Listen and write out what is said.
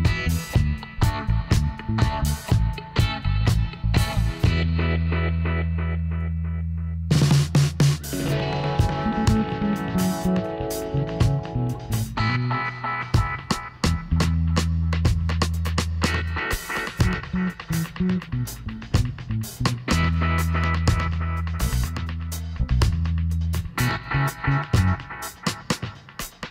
(no speech)